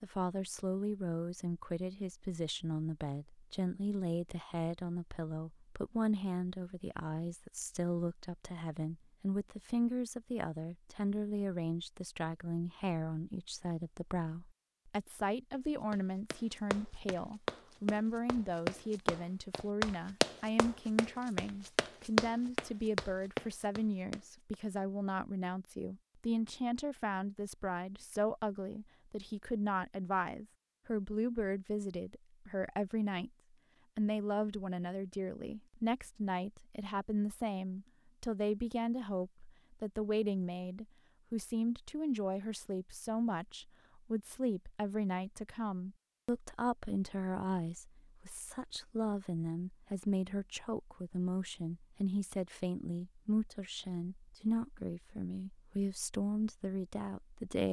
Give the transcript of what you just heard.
The father slowly rose and quitted his position on the bed, gently laid the head on the pillow, put one hand over the eyes that still looked up to heaven, and with the fingers of the other tenderly arranged the straggling hair on each side of the brow. At sight of the ornaments he turned pale, remembering those he had given to Florina. I am King Charming, condemned to be a bird for 7 years, because I will not renounce you. The enchanter found this bride so ugly that he could not advise. Her blue bird visited her every night, and they loved one another dearly. Next night it happened the same, till they began to hope that the waiting maid, who seemed to enjoy her sleep so much, would sleep every night to come. Looked up into her eyes with such love in them as made her choke with emotion, and he said faintly, "Mutterchen, do not grieve for me. We have stormed the redoubt the day